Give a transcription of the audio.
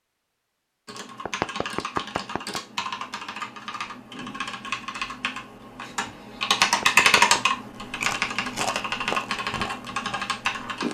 (no speech)